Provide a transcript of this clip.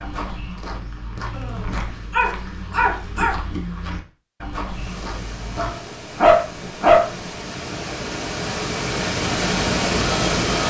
(no speech)